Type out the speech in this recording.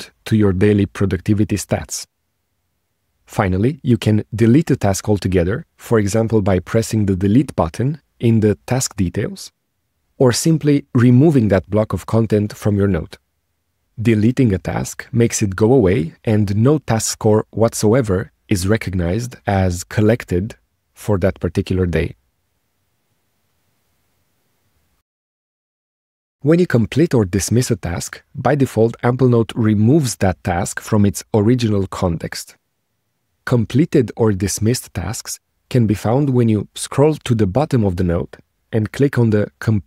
contribute to your daily productivity stats. Finally, you can delete a task altogether, for example by pressing the delete button in the task details, or simply removing that block of content from your note. Deleting a task makes it go away, and no task score whatsoever is recognized as collected for that particular day. When you complete or dismiss a task, by default, Amplenote removes that task from its original context. Completed or dismissed tasks can be found when you scroll to the bottom of the note and click on the